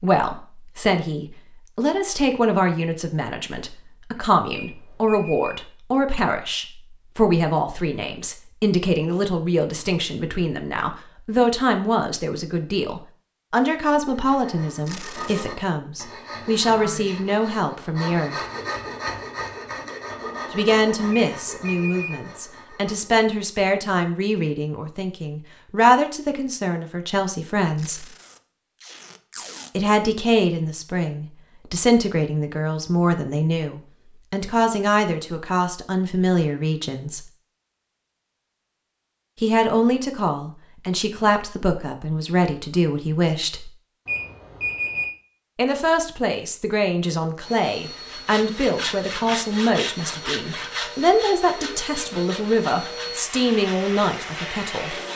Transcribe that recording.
"Well," said he, "let us take one of our units of management, a commune, or a ward, or a parish; for we have all three names, indicating the little real distinction between them now, though time was there was a good deal. Under cosmopolitanism, if it comes, we shall receive no help from the earth." She began to miss new movements, and to spend her spare time rereading or thinking, rather to the concern of her Chelsea friends. It had decayed in the spring, disintegrating the girls more than they knew, and causing either to accost unfamiliar regions. He had only to call, and she clapped the book up and was ready to do what he wished. "In the first place, the Grange is on clay, and built where the castle moat must have been. Then there's that detestable little river, steaming all night like a kettle.